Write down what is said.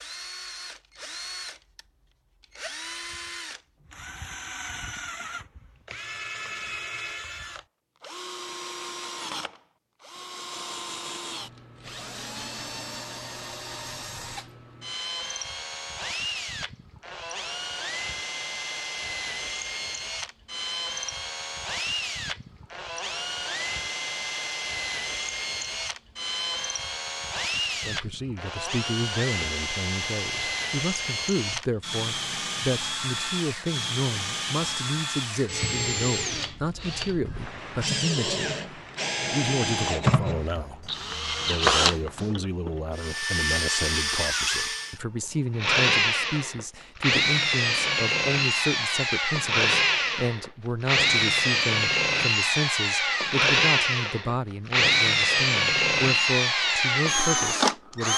Proceed that the speaker is very plainly closed. We must conclude, therefore, that material things known must needs exist in the known, not materially, but immaterially. It is more difficult to follow now. There was only a flimsy little ladder, and the men ascended cautiously. For receiving intelligible species through the influence of only certain separate principles, and were not to receive them from the senses, it would not need the body in order to understand. Wherefore, to no purpose, what is